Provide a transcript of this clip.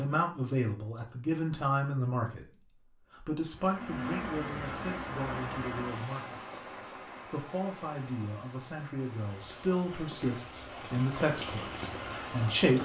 amount available at the given time in the market. But despite the great volume since brought into the world markets, the false idea of a century ago still persists in the textbooks and shapes